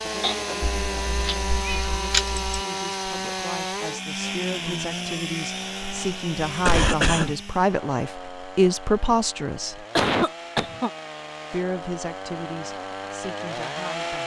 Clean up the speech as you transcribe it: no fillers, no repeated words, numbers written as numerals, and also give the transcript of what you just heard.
The sphere of his activities seeking to hide behind his private life is preposterous. Sphere of his activities seeking to hide